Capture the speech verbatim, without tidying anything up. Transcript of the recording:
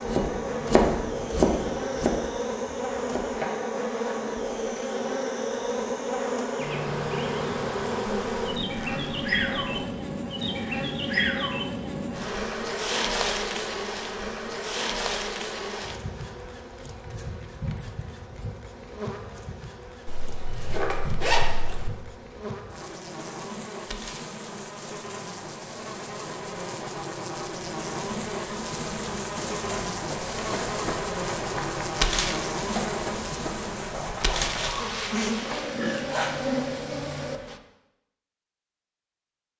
(no speech)